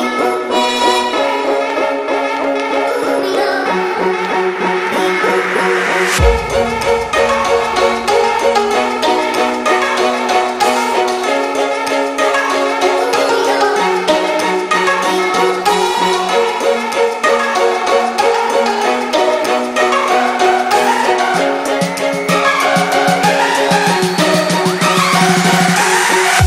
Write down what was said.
(no speech)